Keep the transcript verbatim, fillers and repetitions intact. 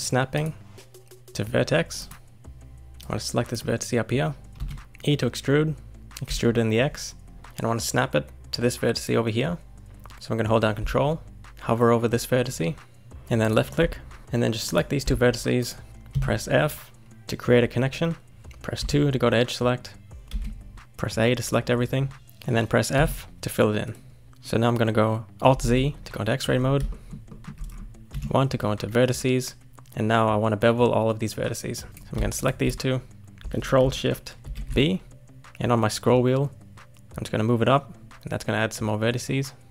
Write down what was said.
snapping to vertex. I want to select this vertex up here. E to extrude, extrude in the X, and I want to snap it to this vertex over here. So I'm going to hold down Control, hover over this vertex, and then left click, and then just select these two vertices, press F to create a connection, press two to go to edge select, press A to select everything, and then press F to fill it in. So now I'm going to go Alt Z to go into X-ray mode, one to go into vertices, and now I want to bevel all of these vertices. So I'm going to select these two, Control Shift B, and on my scroll wheel, I'm just going to move it up, and that's going to add some more vertices.